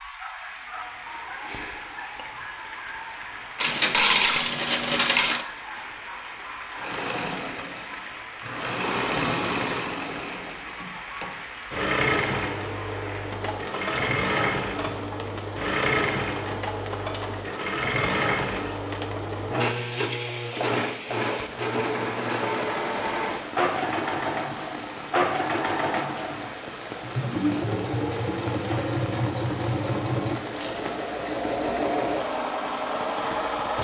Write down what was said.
(no speech)